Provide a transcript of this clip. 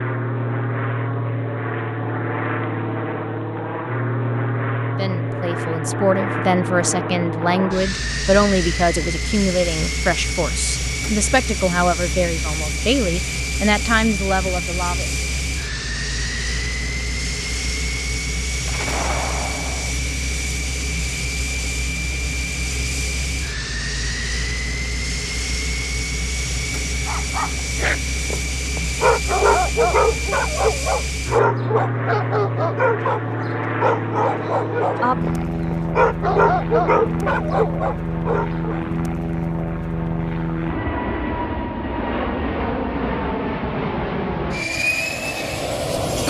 Then playful and sportive, then for a second languid, but only because it was accumulating fresh force. The spectacle, however, varies almost daily, and at times the level of the lava.